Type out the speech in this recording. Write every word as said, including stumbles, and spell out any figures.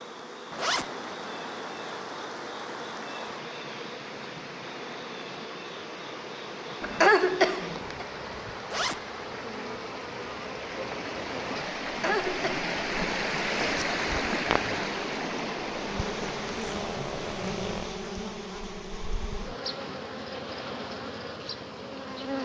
(no speech)